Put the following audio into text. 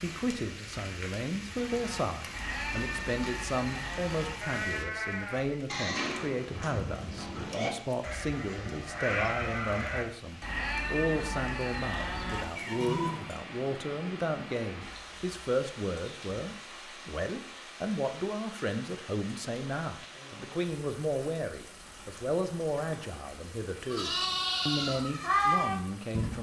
He quitted Saint-Germain's for Versailles and expended sums almost fabulous in the vain attempt to create a paradise on a spot singularly sterile and unwholesome, all sand or mud, without wood, without water, and without game. His first words were, "Well, and what do our friends at home say now?" But the Queen was more wary, as well as more agile than hitherto. In the morning, one came from